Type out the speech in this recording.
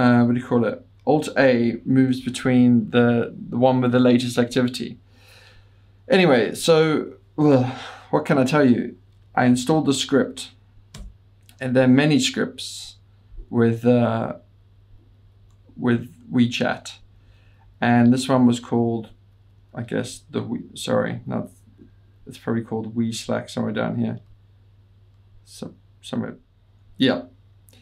what do you call it? Alt-A moves between the one with the latest activity. Anyway, so what can I tell you? I installed the script, and there are many scripts with WeChat, and this one was called, I guess, it's probably called WeSlack somewhere down here. Somewhere, yeah.